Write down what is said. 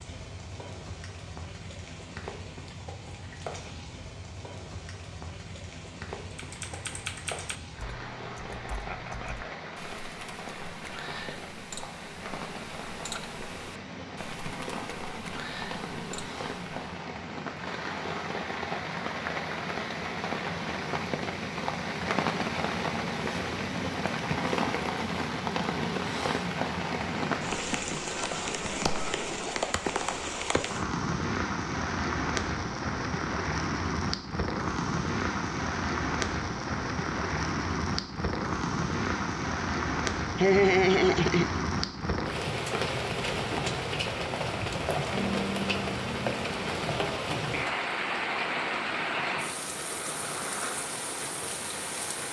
(no speech)